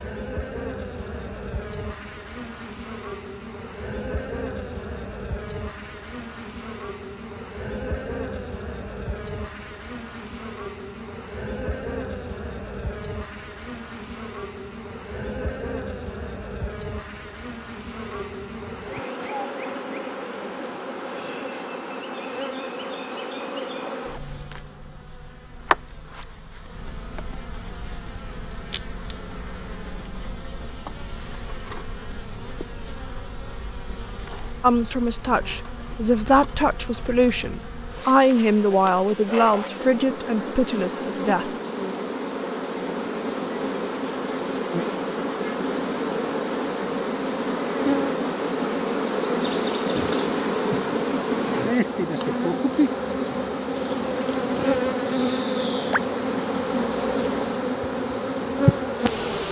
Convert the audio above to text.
From his touch, as if that touch was pollution, eyeing him the while with a glance frigid and pitiless as death. Resti da se pokupi.